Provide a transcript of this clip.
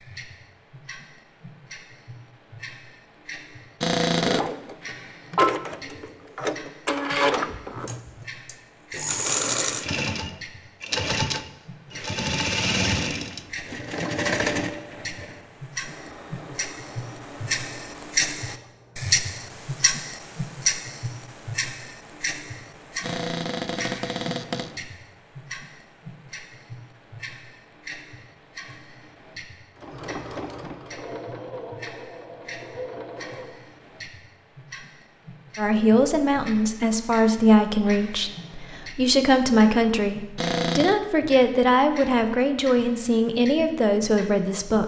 There are hills and mountains as far as the eye can reach. You should come to my country. Do not forget that I would have great joy in seeing any of those who have read this book.